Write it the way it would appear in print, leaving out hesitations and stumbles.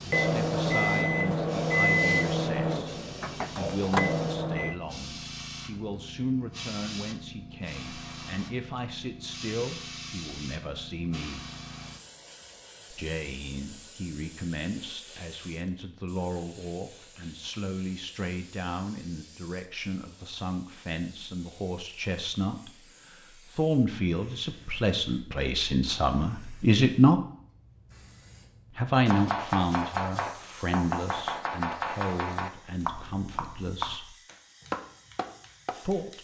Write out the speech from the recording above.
Step aside, and the idea says, "He will not stay long. He will soon return whence he came, and if I sit still, he will never see me." "Jane," he recommenced, as we entered the laurel walk, and slowly strayed down in the direction of the sunk fence and the horse chestnut, "Thornfield is a pleasant place in summer, is it not? Have I not found her friendless and cold and comfortless? Thought